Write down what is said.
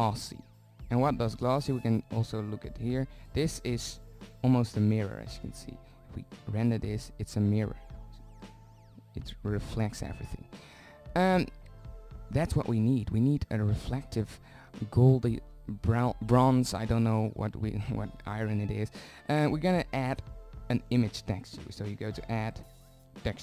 glossy. And what does glossy? We can also look at here. This is almost a mirror, as you can see. If we render this, it's a mirror. It reflects everything. That's what we need. We need a reflective goldy bronze. I don't know what iron it is. We're gonna add an image texture. So you go to add